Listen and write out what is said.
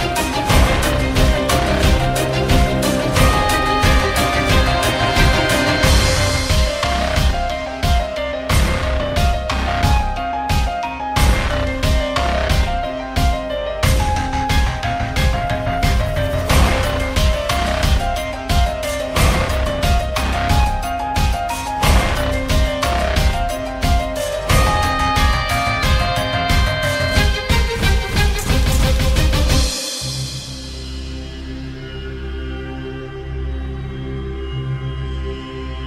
(no speech)